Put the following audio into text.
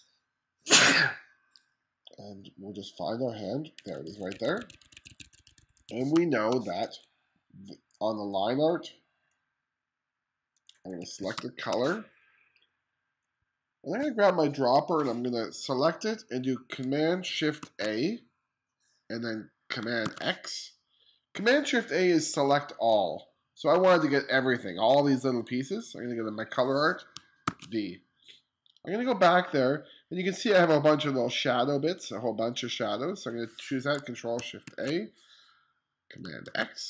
And we'll just find our hand. There it is right there. And we know that on the line art, I'm going to select the color. And I'm going to grab my dropper and I'm going to select it and do Command-Shift-A and then Command-X. Command-Shift-A is select all. So I wanted to get everything, all these little pieces. I'm going to go to my color art, V. I'm going to go back there, and you can see I have a bunch of little shadow bits, a whole bunch of shadows. So I'm going to choose that, Control-Shift-A, Command-X.